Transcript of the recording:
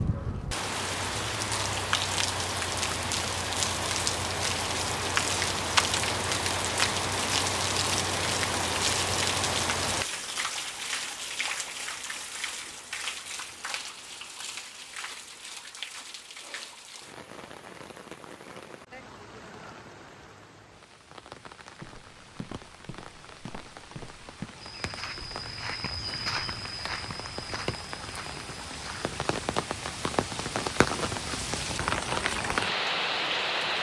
(no speech)